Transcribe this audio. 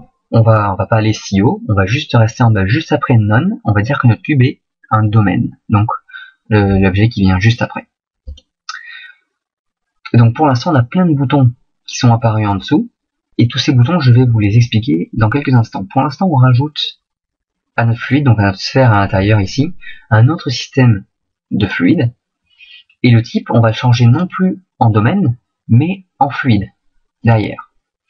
on va pas aller si haut, on va juste rester en bas, juste après none, on va dire que notre cube est un domaine, donc l'objet qui vient juste après. Donc pour l'instant on a plein de boutons qui sont apparus en dessous, et tous ces boutons je vais vous les expliquer dans quelques instants. Pour l'instant on rajoute à notre fluide, donc à notre sphère à l'intérieur ici, un autre système de fluide, et le type on va le changer non plus en domaine, mais en fluide, derrière.